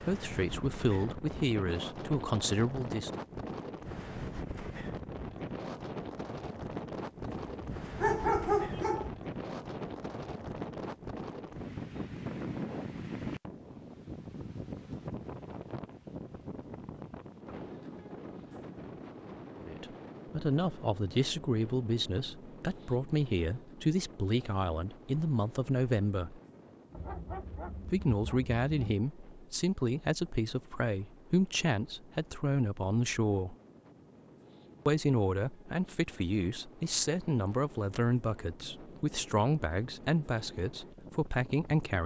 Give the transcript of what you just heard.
Both streets were filled with hearers to a considerable distance. But enough of the disagreeable business that brought me here to this bleak island in the month of November. Vignolles regarded him simply as a piece of prey whom chance had thrown upon the shore. Always in order and fit for use a certain number of leathern buckets, with strong bags and baskets for packing and carrying